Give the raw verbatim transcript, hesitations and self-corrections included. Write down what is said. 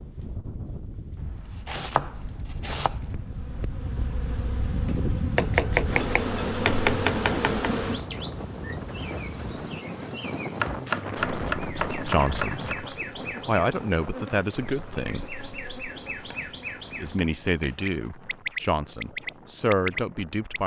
Johnson. Why, I don't know but that that is a good thing. As many say they do. Johnson. Sir, don't be duped by